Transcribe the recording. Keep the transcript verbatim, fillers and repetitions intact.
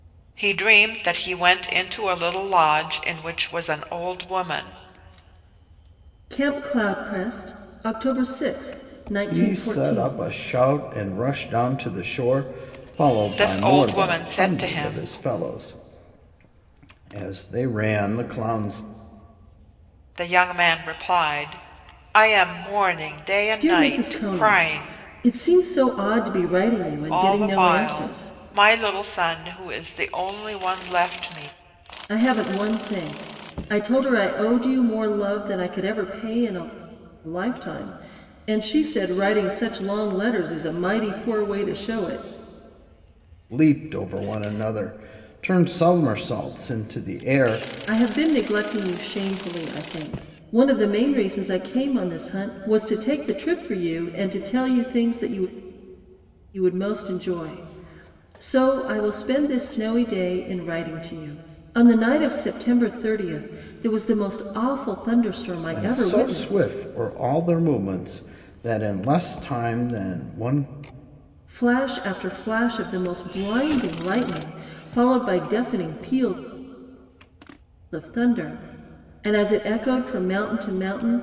He dreamed that he went into a little lodge in which was an old woman. Camp Cloudcrest, October sixth, nineteen fourteen. He set up a shout and rushed down to the shore, followed this by more old woman said to him, of his fellows. As they ran, the clowns... The young man replied, I am mourning day and Dear night, Missus Coney, crying. It seems so odd to be writing you and all getting no while, answers. My little son, who is the only one left me. I haven't one thing. I told her I owed you more love than I could ever pay in a lifetime, and she said writing such long letters is a mighty poor way to show it. Leaped over one another, turned somersaults into the air. I have been neglecting you shamefully, I think. One of the main reasons I came on this hunt was to take the trip for you and to tell you things that you, you would most enjoy. So I will spend this snowy day in writing to you. On the night of September thirtieth, there was the most awful thunderstorm I and ever so witnessed. So swift were all their movements that in less time than one flash after flash of the most blinding lightning, followed by deafening peals of thunder, and as it echoed from mountain to mountain,